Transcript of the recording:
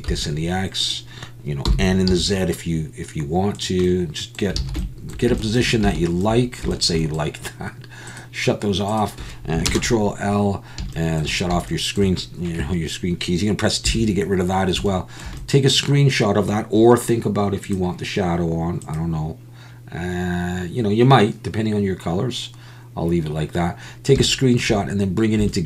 this in the X, you know, and in the Z if you want to. Just get a position that you like. Let's say you like that. Shut those off, and Control L and shut off your screen, you know, your screen keys. You can press T to get rid of that as well. Take a screenshot of that, or think about if you want the shadow on. I don't know. You know, you might, depending on your colors. I'll leave it like that. Take a screenshot and then bring it into